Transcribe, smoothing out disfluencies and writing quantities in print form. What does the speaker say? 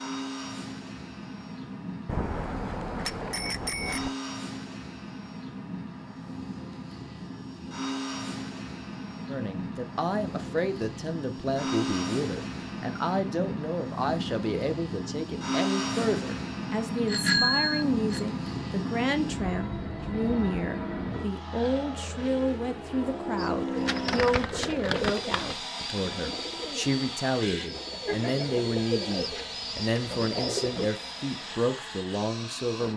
Learning that I am afraid the tender plant will be withered, and I don't know if I shall be able to take it any further. As the inspiring music, the grand tramp, drew near, the old shrill went through the crowd, the old cheer broke out. Toward her, she retaliated, and then they were knee-deep, and then for an instant their feet broke the long silver